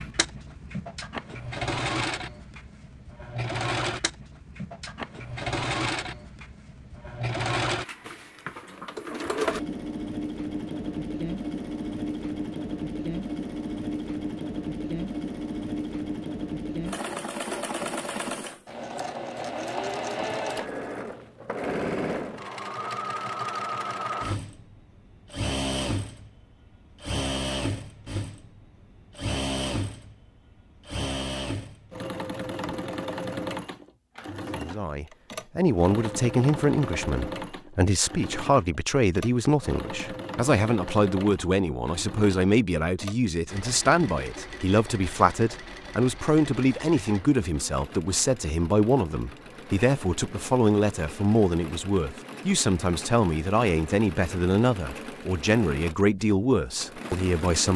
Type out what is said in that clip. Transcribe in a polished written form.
Anyone would have taken him for an Englishman, and his speech hardly betrayed that he was not English. As I haven't applied the word to anyone, I suppose I may be allowed to use it and to stand by it. He loved to be flattered, and was prone to believe anything good of himself that was said to him by one of them. He therefore took the following letter for more than it was worth. You sometimes tell me that I ain't any better than another, or generally a great deal worse, or hereby some